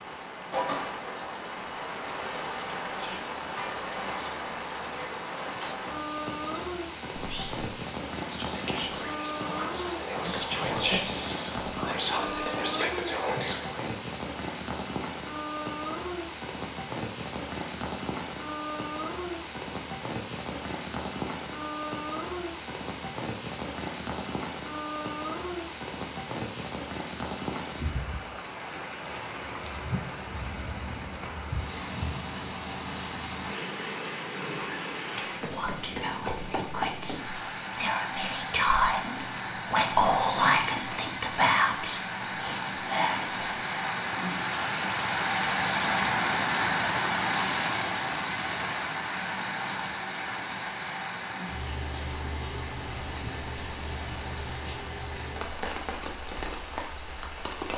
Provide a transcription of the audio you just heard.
Want to know a secret? There are many times when all I can think about is murder.